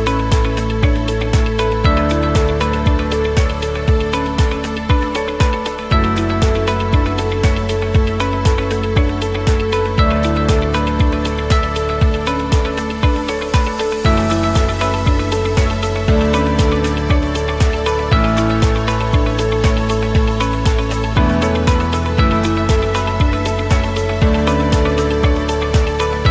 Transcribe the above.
(no speech)